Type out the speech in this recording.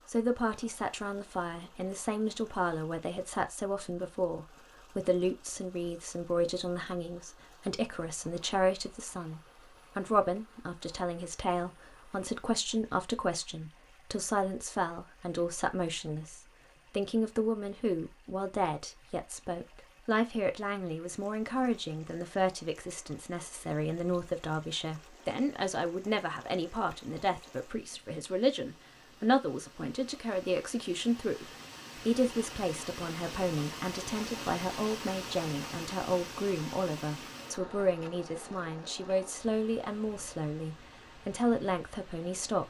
So the party sat round the fire in the same little parlour where they had sat so often before, with the lutes and wreaths embroidered on the hangings, and Icarus and the chariot of the sun, and Robin, after telling his tale, answered question after question, till silence fell, and all sat motionless, thinking of the woman who, while dead, yet spoke. Life here at Langley was more encouraging than the furtive existence necessary in the north of Derbyshire. Then, as I would never have any part in the death of a priest for his religion, another was appointed to carry the execution through. Edith was placed upon her pony and attended by her old maid Jenny and her old groom Oliver. Were brewing in Edith's mind, she rode slowly and more slowly, until at length her pony stopped.